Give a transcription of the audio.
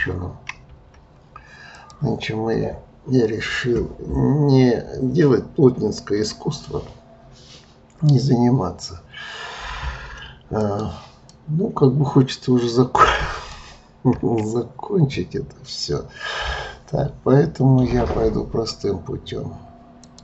Нынче я решил не делать плотницкое искусство, не заниматься. Ну, как бы хочется уже закончить это все. Так, поэтому я пойду простым путем.